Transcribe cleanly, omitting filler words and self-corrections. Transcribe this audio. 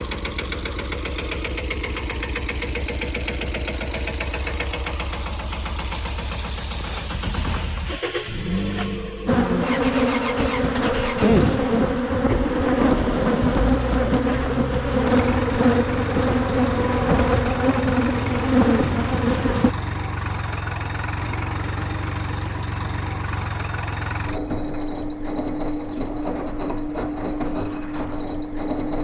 (no speech)